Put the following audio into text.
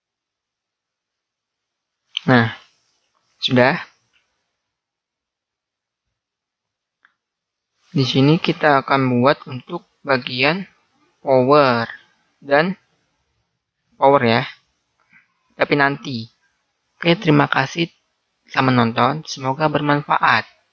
Nah, sudah. Di sini kita akan buat untuk bagian power dan power ya. Tapi nanti. Oke, terima kasih telah menonton. Semoga bermanfaat.